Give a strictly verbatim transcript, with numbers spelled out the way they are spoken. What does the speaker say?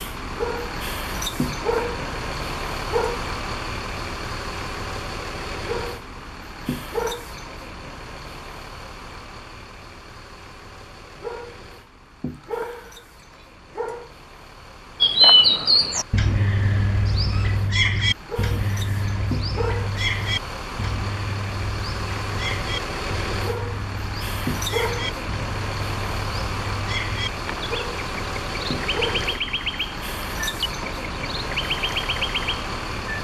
(no speech)